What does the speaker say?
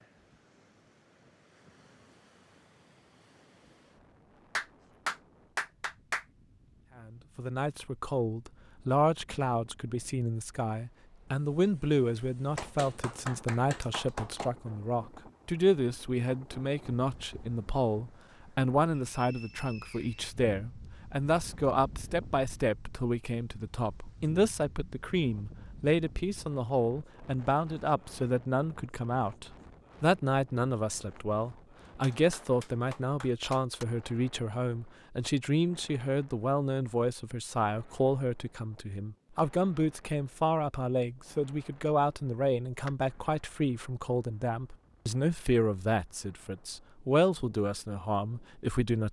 And, for the nights were cold, large clouds could be seen in the sky, and the wind blew as we had not felt it since the night our ship had struck on the rock. To do this, we had to make a notch in the pole, and one in the side of the trunk for each stair, and thus go up step by step till we came to the top. In this I put the cream, laid a piece on the hole, and bound it up so that none could come out. That night none of us slept well. Our guest thought there might now be a chance for her to reach her home, and she dreamed she heard the well-known voice of her sire call her to come to him. Our gum boots came far up our legs, so that we could go out in the rain and come back quite free from cold and damp. "There's no fear of that," said Fritz. "Whales will do us no harm, if we do not